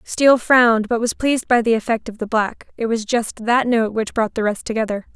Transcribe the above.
Steele frowned, but was pleased by the effect of the black. It was just that note which brought the rest together.